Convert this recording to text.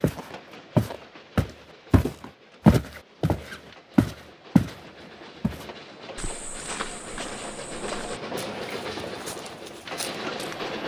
(no speech)